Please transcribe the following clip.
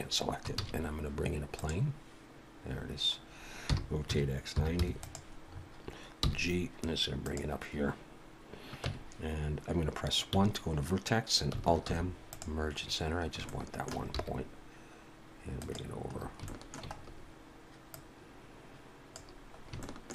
and select it. And I'm going to bring in a plane. There it is. Rotate X90. G, and it's going to bring it up here. And I'm going to press 1 to go to vertex and Alt-M, merge and center. I just want that 1 point. And bring it over.